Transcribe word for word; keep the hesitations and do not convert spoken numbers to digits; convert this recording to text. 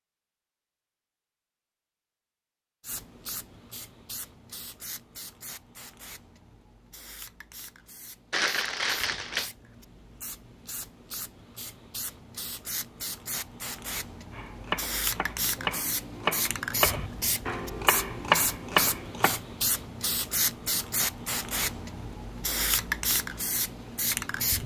(no speech)